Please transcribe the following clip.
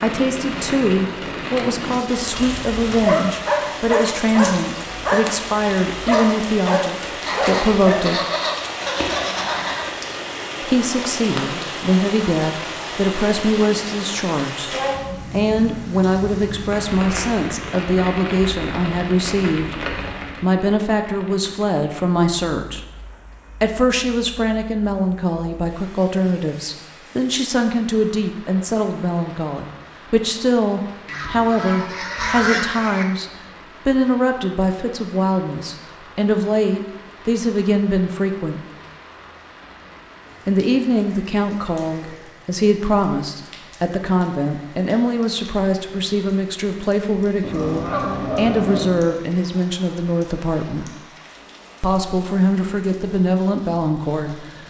I tasted, too, what was called the sweet of revenge, but it was transient. It expired even with the object that provoked it. He succeeded. The heavy debt that oppressed me was discharged, and when I would have expressed my sense of the obligation I had received, my benefactor was fled from my search. At first she was frantic and melancholy by quick alternatives. Then she sunk into a deep and settled melancholy, which still, however, has at times been interrupted by fits of wildness, and of late these have again been frequent. In the evening the Count called, as he had promised, at the convent, and Emily was surprised to perceive a mixture of playful ridicule and of reserve in his mention of the north apartment. Possible for him to forget the benevolent Valancourt,